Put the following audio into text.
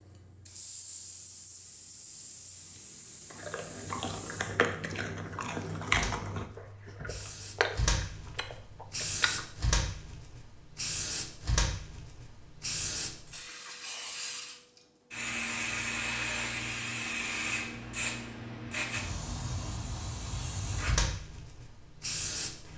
(no speech)